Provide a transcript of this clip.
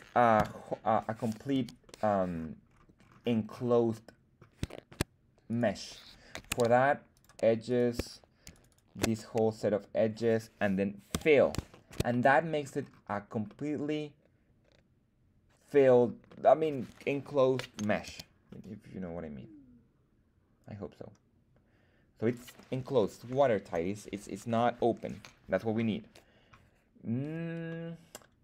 a complete enclosed mesh. For that, edges, this whole set of edges, and then fill. And that makes it a completely filled, enclosed mesh, if you know what I mean. I hope so. So it's enclosed, watertight, it's not open. That's what we need.